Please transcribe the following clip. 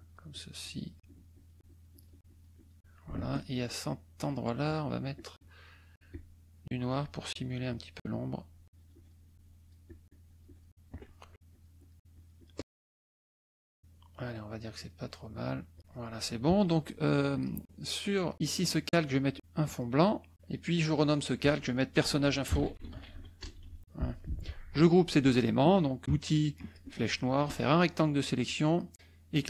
comme ceci. Voilà, et à cet endroit-là, on va mettre du noir pour simuler un petit peu l'ombre. Allez, on va dire que c'est pas trop mal. Voilà, c'est bon. Donc, sur ici ce calque, je vais mettre un fond blanc. Et puis, je renomme ce calque, je vais mettre personnage info. Voilà. Je groupe ces deux éléments. Donc, outil, flèche noire, faire un rectangle de sélection. Et